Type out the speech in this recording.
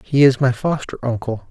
He is my foster uncle.